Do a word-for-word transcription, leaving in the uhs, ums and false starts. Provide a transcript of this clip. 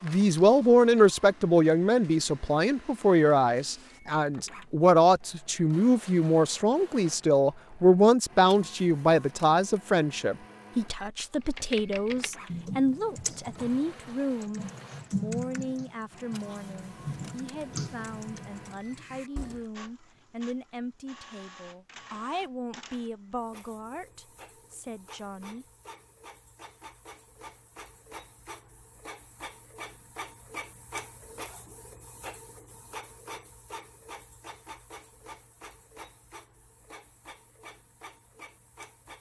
these well-born and respectable young men be suppliant before your eyes, and what ought to move you more strongly still were once bound to you by the ties of friendship. He touched the potatoes and looked at the neat room. Morning after morning, he had found an untidy room and an empty table. "I won't be a boggart," said Johnny.